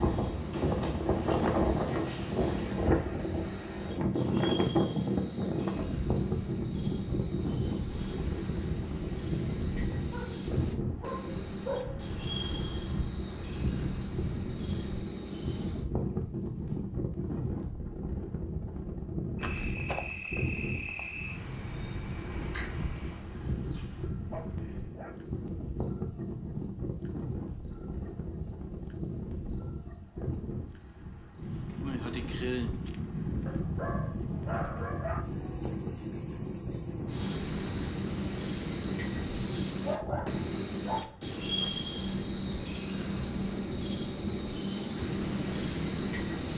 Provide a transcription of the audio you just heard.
Ich hatte Grillen.